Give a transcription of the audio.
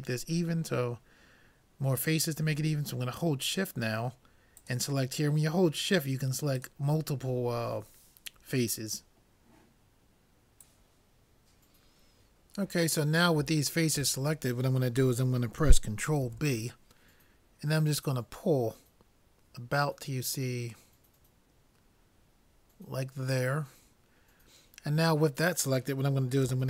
this even, so more faces to make it even. So I'm going to hold shift now and select here. When you hold shift, you can select multiple faces. Okay, so now with these faces selected, what I'm going to do is I'm going to press Control B, and I'm just going to pull about till you see like there. And now with that selected, what I'm going to do is I'm going